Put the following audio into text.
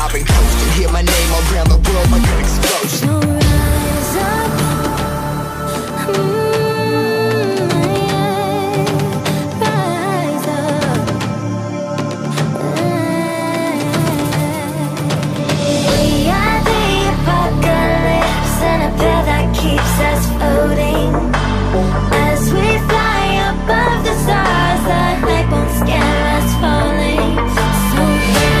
I've been coasting, hear my name around the world like an explosion. So rise up, rise up. We are the apocalypse, and a path that keeps us floating. As we fly above the stars, the light won't scare us falling. So